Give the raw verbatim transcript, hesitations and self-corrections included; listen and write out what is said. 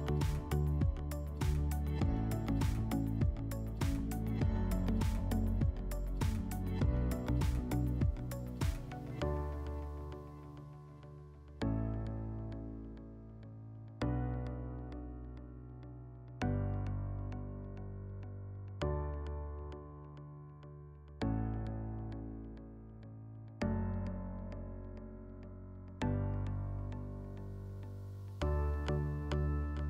(no speech)